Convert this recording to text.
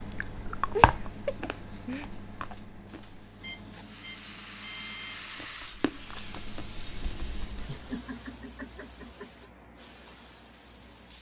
(no speech)